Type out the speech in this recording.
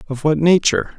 Of what nature?